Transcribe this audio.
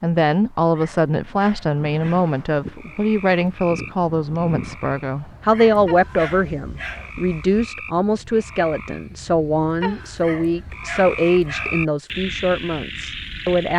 And then, all of a sudden, it flashed on me in a moment of, what are you writing fellows call those moments, Spargo? How they all wept over him, reduced almost to a skeleton, so wan, so weak, so aged in those few short months. I would